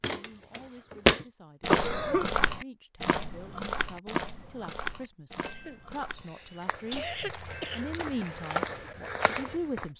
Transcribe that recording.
We've always decided to reach Townsville and travel till after Christmas, but perhaps not till after Easter. And in the meantime, what should we do with him,